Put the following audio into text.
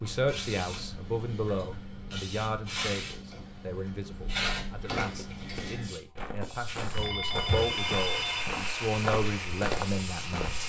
We searched the house, above and below, and the yard and stables. They were invisible. And at last, Indley, in a passion, told us the bolt was ours, and swore nobody should let them in that night.